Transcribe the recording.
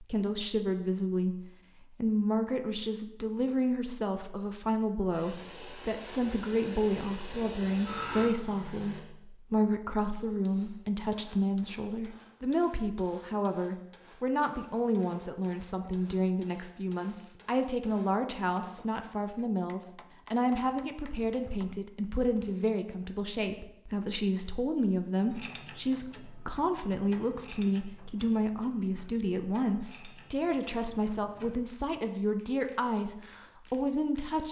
Kendall shivered visibly, and Margaret was just delivering herself of a final blow that sent the great bully off blubbering. Very softly, Margaret crossed the room and touched the man's shoulder. The mill people, however, were not the only ones that learned something during the next few months. I have taken a large house not far from the mills, and I am having it prepared and painted and put into very comfortable shape. Now that she has told me of them, she confidently looks to me to do my obvious duty at once. Dare to trust myself within sight of your dear eyes, or within touch